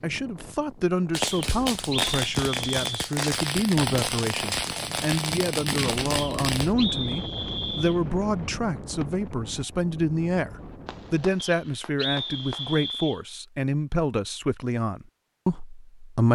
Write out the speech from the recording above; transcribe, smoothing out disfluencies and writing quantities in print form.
I should have thought that under so powerful a pressure of the atmosphere there could be no evaporation, and yet under a law unknown to me, there were broad tracts of vapor suspended in the air. The dense atmosphere acted with great force and impelled us swiftly on.